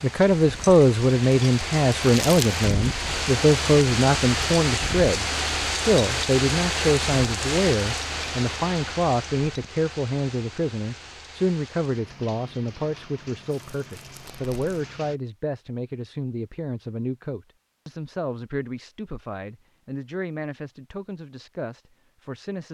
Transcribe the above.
The cut of his clothes would have made him pass for an elegant man if those clothes had not been torn to shreds. Still, they did not show signs of wear, and the fine cloth beneath the careful hands of the prisoner soon recovered its gloss and the parts which were still perfect, for the wearer tried his best to make it assume the appearance of a new coat. The themselves appeared to be stupefied, and the jury manifested tokens of disgust, for cynicism